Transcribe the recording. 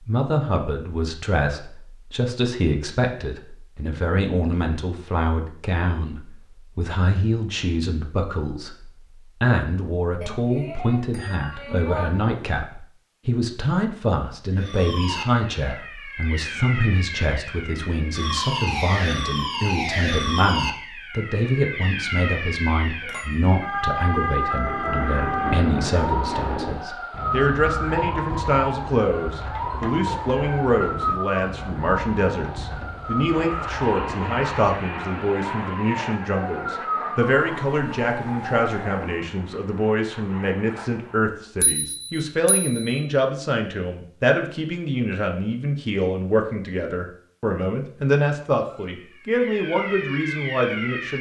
Mother Hubbard was dressed just as he expected, in a very ornamental flowered gown, with high-heeled shoes and buckles, and wore a tall pointed hat over her nightcap. He was tied fast in a baby's high chair, and was thumping his chest with his wings in such a violent and ill-tempered manner that Davy at once made up his mind not to aggravate him under any circumstances. They were dressed in many different styles of clothes, the loose flowing robes of the lads from the Martian deserts, the knee-length shorts and high stockings of the boys from the Venusian jungles, the vari-colored jacket and trouser combinations of the boys from the magnificent Earth cities. He was failing in the main job assigned to him, that of keeping the unit on an even keel and working together, for a moment, and then asked thoughtfully, "Give me one good reason why the unit should